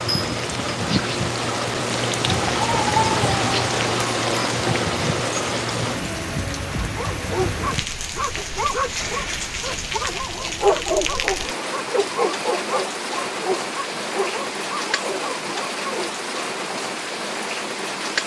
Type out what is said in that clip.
(no speech)